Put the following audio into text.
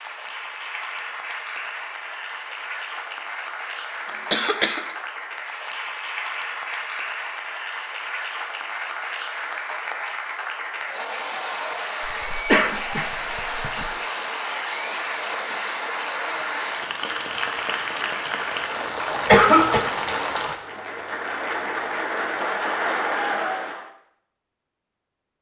(no speech)